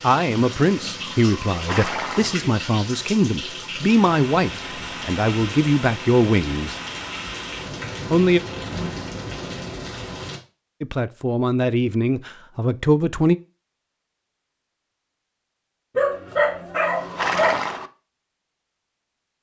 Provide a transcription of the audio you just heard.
"I am a prince," he replied. "This is my father's kingdom. Be my wife, and I will give you back your wings." Only a platform on that evening of October 20.